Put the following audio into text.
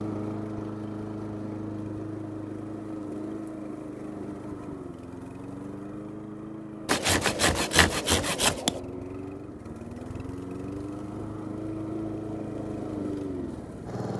(no speech)